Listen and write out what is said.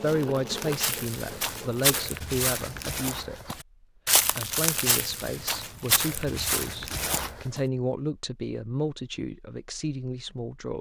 very wide space had been left for the legs of whoever had used it, and flanking this space were 2 pedestals containing what looked to be a multitude of exceedingly small drawers.